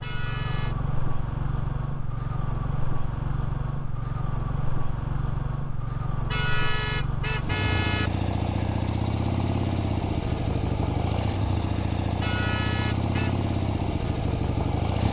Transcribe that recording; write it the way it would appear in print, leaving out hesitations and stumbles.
(no speech)